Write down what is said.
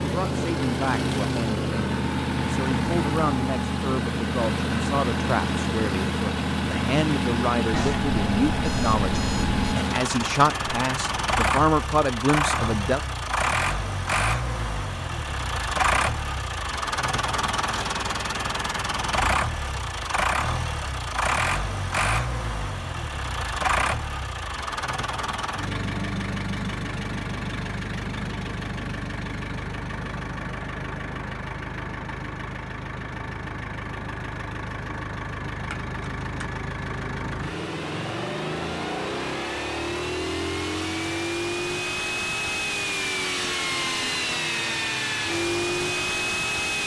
brought Satan back to a home again. So he pulled around the next curve of the gulch and saw the trap squarely afoot. The hand of the rider lifted in mute acknowledgement, and as he shot past, the farmer caught a glimpse of a duck.